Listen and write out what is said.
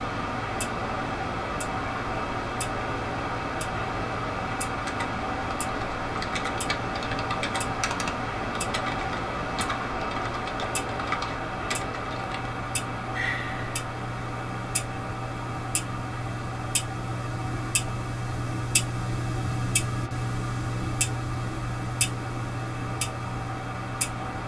(no speech)